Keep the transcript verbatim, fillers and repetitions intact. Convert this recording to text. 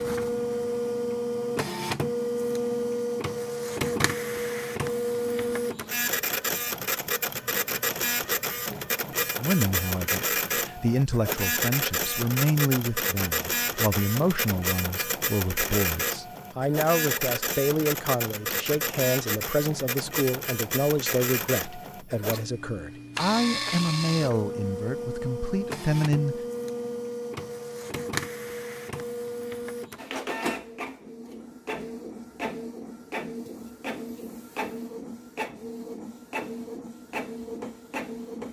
Women, however, the intellectual friendships were mainly with them, while the emotional ones were with boys. I now request Bailey and Conway to shake hands in the presence of the school and acknowledge their regret at what has occurred. I am a male invert with complete feminine...